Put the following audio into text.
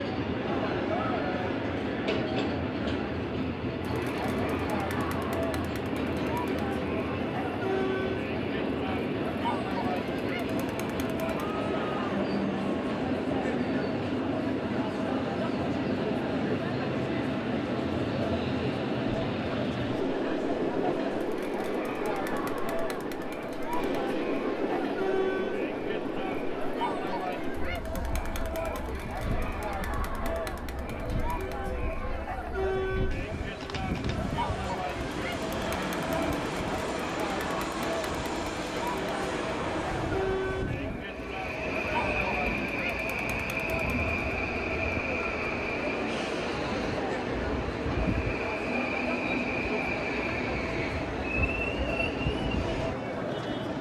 (no speech)